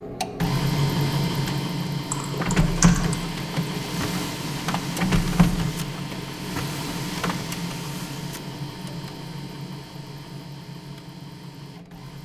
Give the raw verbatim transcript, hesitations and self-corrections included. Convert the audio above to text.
(no speech)